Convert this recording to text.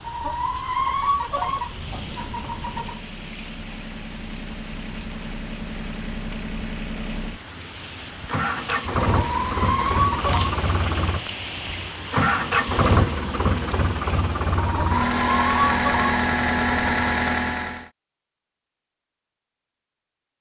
(no speech)